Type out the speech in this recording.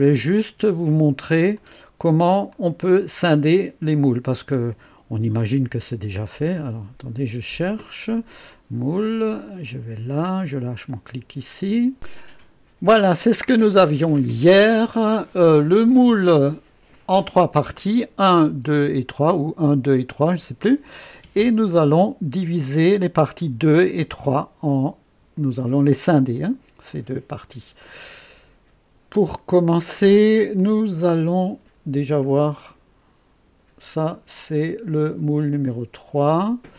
Je vais juste vous montrer comment on peut scinder les moules, parce que on imagine que c'est déjà fait. Alors attendez, je cherche moule, je vais là, je lâche mon clic ici. Voilà, c'est ce que nous avions hier, le moule en 3 parties, 1, 2 et 3, ou 1, 2 et 3, je ne sais plus. Et nous allons diviser les parties 2 et 3 en... Nous allons les scinder, hein, ces 2 parties. Pour commencer, nous allons déjà voir, ça c'est le moule numéro 3.